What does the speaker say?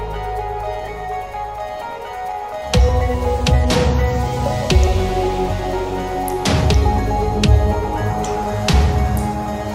(no speech)